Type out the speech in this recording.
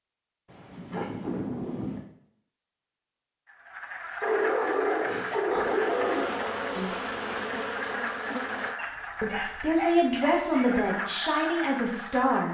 There's the address on the bed, shining as a star.